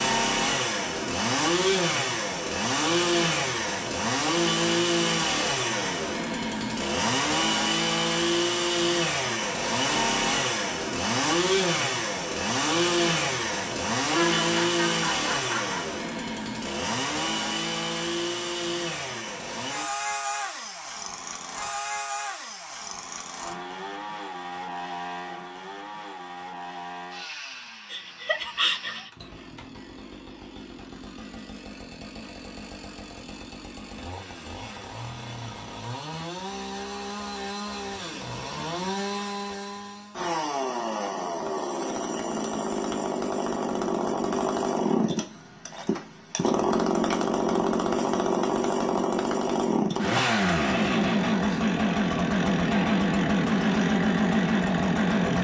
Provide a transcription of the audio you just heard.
(no speech)